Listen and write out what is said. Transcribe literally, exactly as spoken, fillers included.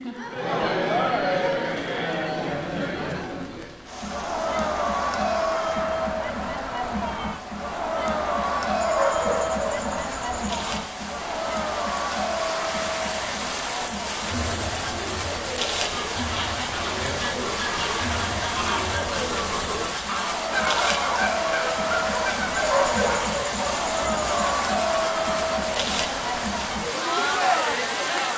(no speech)